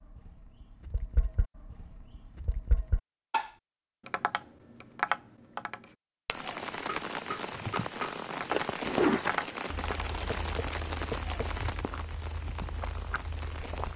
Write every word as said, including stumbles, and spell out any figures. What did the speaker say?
(no speech)